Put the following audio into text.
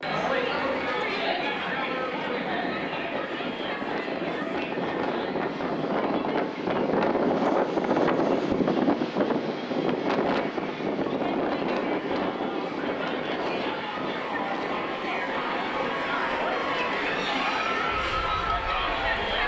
(no speech)